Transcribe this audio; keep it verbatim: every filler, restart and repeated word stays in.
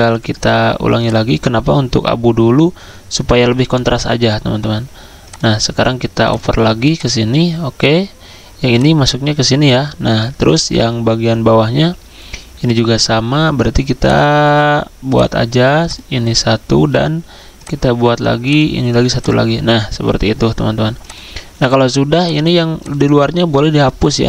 kita ulangi lagi. Kenapa untuk abu dulu? Supaya lebih kontras aja teman-teman. Nah sekarang kita over lagi ke sini. Oke, yang ini masuknya ke sini ya. Nah terus yang bagian bawahnya ini juga sama, berarti kita buat aja ini satu dan kita buat lagi ini lagi satu lagi. Nah seperti itu teman-teman. Nah kalau sudah, ini yang di luarnya boleh dihapus ya.